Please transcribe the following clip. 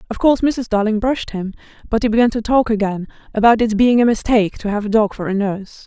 Of course, Mrs. Darling brushed him, but he began to talk again about its being a mistake to have a dog for a nurse.